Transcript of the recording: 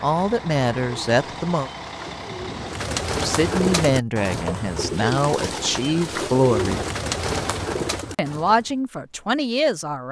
All that matters at the moment, Sydney Mandragon has now achieved glory. Been lodging for 20 years already.